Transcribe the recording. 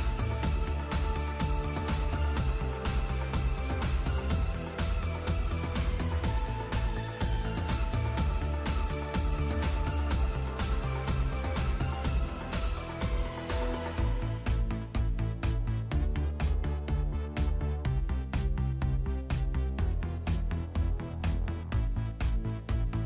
(no speech)